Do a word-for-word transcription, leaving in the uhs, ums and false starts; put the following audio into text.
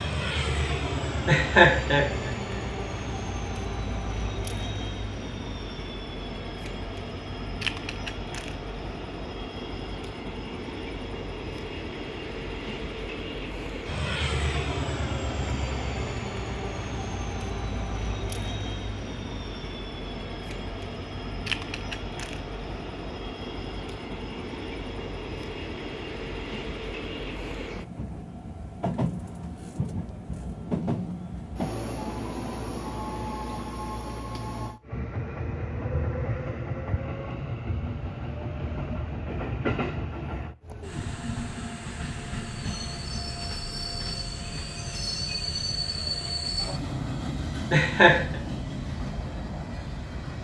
Ha